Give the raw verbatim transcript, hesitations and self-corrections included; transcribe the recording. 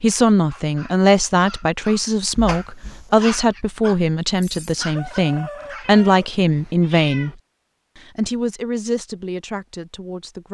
He saw nothing, unless that, by traces of smoke, others had before him attempted the same thing, and like him, in vain. And he was irresistibly attracted towards the